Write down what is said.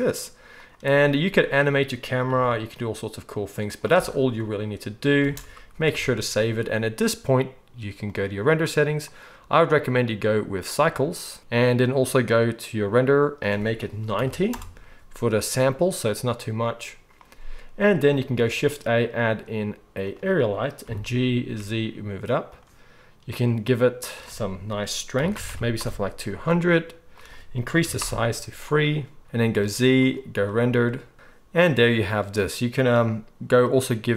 this. And you could animate your camera, you can do all sorts of cool things, but that's all you really need to do. Make sure to save it, and at this point you can go to your render settings. I would recommend you go with cycles, and then also go to your render and make it 90 for the sample, so it's not too much. And then you can go Shift A, add in a area light, and G, Z, move it up. You can give it some nice strength, maybe something like 200, increase the size to 3, and then go Z, go rendered. And there you have this. You can also give